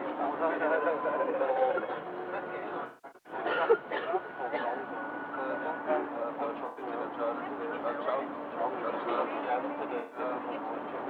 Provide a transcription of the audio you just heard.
(no speech)